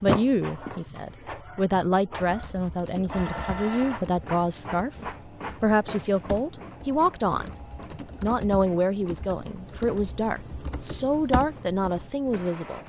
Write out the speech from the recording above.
"But you," he said, "with that light dress and without anything to cover you but that gauze scarf? Perhaps you feel cold?" He walked on, not knowing where he was going, for it was dark, so dark that not a thing was visible.